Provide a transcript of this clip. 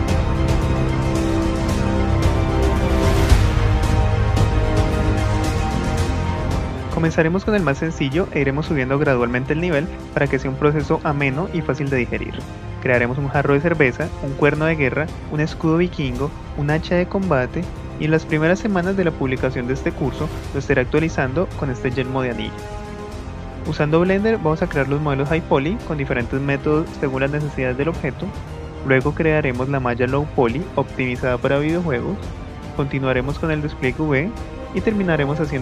Comenzaremos con el más sencillo e iremos subiendo gradualmente el nivel para que sea un proceso ameno y fácil de digerir. Crearemos un jarro de cerveza, un cuerno de guerra, un escudo vikingo, un hacha de combate y en las primeras semanas de la publicación de este curso lo estaré actualizando con este yelmo de anillo. Usando Blender vamos a crear los modelos High Poly con diferentes métodos según las necesidades del objeto. Luego crearemos la malla Low Poly optimizada para videojuegos. Continuaremos con el despliegue UV y terminaremos haciendo